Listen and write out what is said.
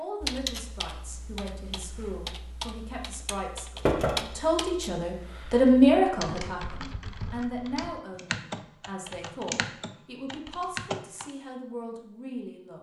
All the little sprites who went to his school, for he kept a sprite school, told each other that a miracle had happened, and that now only, as they thought, it would be possible to see how the world really looked.